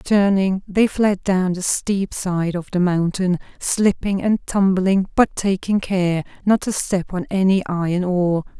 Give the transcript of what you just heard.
Turning, they fled down the steep side of the mountain, slipping and tumbling, but taking care not to step on any iron ore.